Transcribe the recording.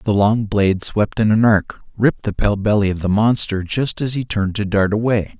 The long blade swept in an arc, ripped the pale belly of the monster just as he turned to dart away.